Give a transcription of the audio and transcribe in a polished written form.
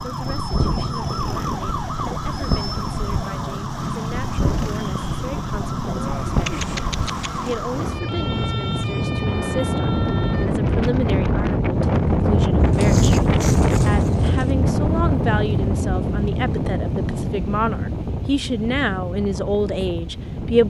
though the restitution of the calamity had ever been considered by James as a natural or necessary consequence of his penance, he had always forbidden his ministers to insist on it as a preliminary article to the conclusion of the marriage, that, having so long valued himself on the epithet of the Pacific monarch, he should now, in his old age, be